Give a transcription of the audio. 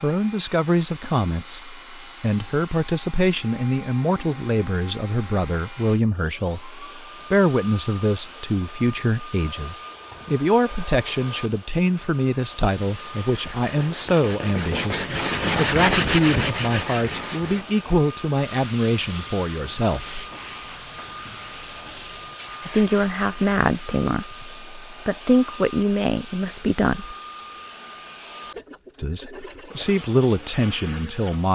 her own discoveries of comets, and her participation in the immortal labors of her brother, William Herschel, bear witness of this to future ages. If your protection should obtain for me this title, of which I am so ambitious, the gratitude of my heart will be equal to my admiration for yourself. I think you are half mad, Tamar. But think what you may, it must be done. Received little attention until